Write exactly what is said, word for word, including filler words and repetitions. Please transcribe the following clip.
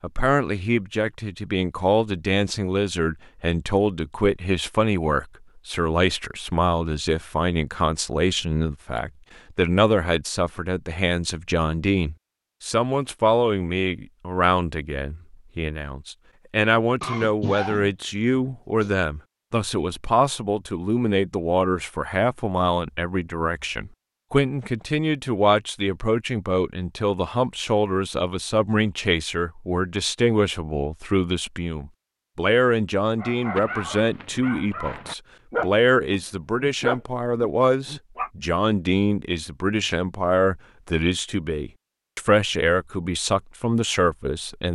Apparently he objected to being called a dancing lizard and told to quit his funny work. Sir Leicester smiled as if finding consolation in the fact that another had suffered at the hands of John Dean. "Someone's following me around again," he announced, "and I want to know whether it's you or them." Thus it was possible to illuminate the waters for half a mile in every direction. Quentin continued to watch the approaching boat until the humped shoulders of a submarine chaser were distinguishable through the spume. Blair and John Dean represent two epochs. Blair is the British Empire that was. John Dean is the British Empire that is to be. Fresh air could be sucked from the surface, and